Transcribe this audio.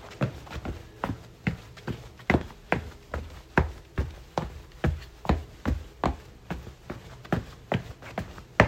(no speech)